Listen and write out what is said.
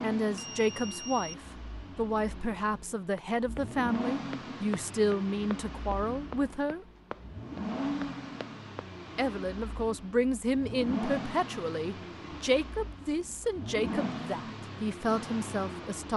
And as Jacob's wife, the wife perhaps of the head of the family, you still mean to quarrel with her? Evelyn, of course, brings him in perpetually. Jacob this and Jacob that. He felt himself astonished.